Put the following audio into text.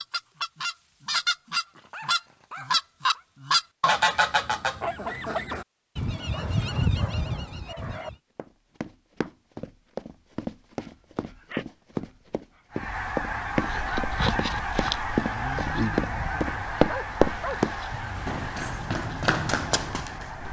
(no speech)